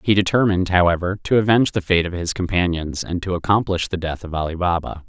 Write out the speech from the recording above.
He determined, however, to avenge the fate of his companions and to accomplish the death of Ali Baba.